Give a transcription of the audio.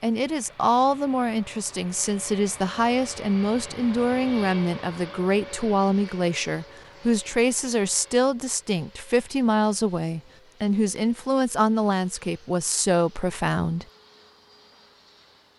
And it is all the more interesting since it is the highest and most enduring remnant of the Great Tuolumne Glacier, whose traces are still distinct 50 miles away, and whose influence on the landscape was so profound.